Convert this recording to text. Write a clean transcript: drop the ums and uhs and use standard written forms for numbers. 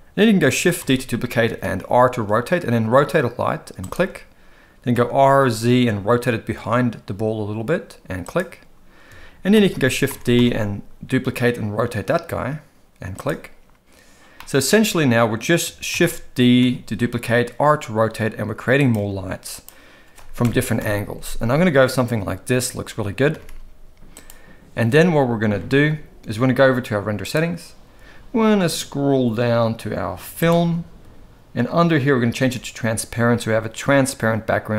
Then you can go Shift-D to duplicate and R to rotate, and then rotate a light and click. Then go R, Z and rotate it behind the ball a little bit and click. And then you can go Shift-D and duplicate and rotate that guy and click. So essentially now we're just Shift-D to duplicate, R to rotate, and we're creating more lights from different angles. And I'm going to go with something like this, looks really good. And then what we're going to do is we're going to go over to our render settings. We're going to scroll down to our film, and under here we're going to change it to transparent, so we have a transparent background.